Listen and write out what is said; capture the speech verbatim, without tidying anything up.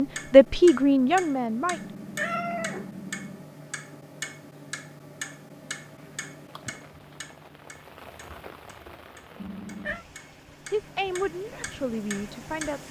the pea green young man might. His aim would naturally be to find out